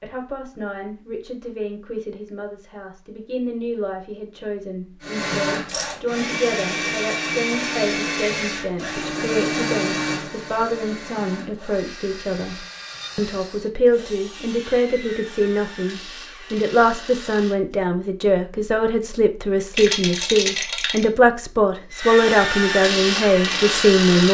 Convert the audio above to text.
At 9:30, Richard Devine quitted his mother's house to begin the new life he had chosen, instead, drawn together by that strange fate of circumstance which creates events the father and son approached each other. Top was appealed to and declared that he could see nothing, and at last the sun went down with a jerk as though it had slipped through a slit in the sea, and a black spot, swallowed up in the gathering haze, was seen no more.